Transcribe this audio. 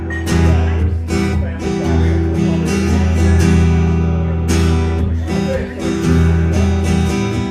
(no speech)